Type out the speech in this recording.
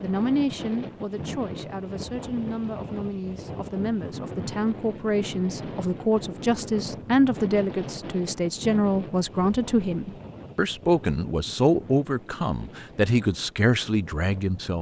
The nomination or the choice out of a certain number of nominees of the members of the town corporations, of the courts of justice and of the delegates to the States General was granted to him. Spoken was so overcome that he could scarcely drag himself